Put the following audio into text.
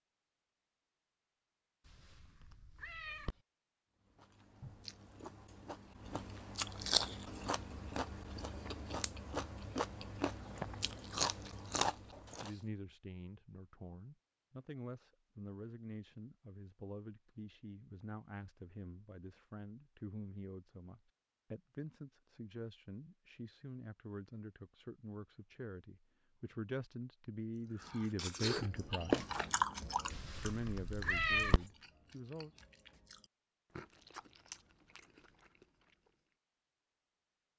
It is neither stained nor torn. Nothing less than the resignation of his beloved Clichy was now asked of him by this friend to whom he owed so much. At Vincent's suggestion, she soon afterwards undertook certain works of charity, which were destined to be the seed of a great enterprise. For many of every grade, he was always